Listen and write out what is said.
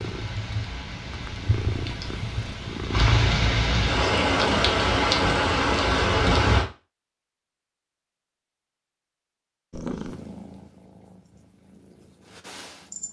(no speech)